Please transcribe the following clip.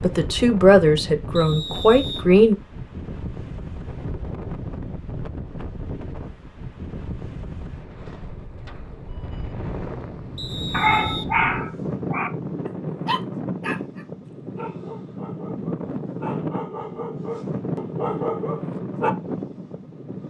but the two brothers had grown quite green.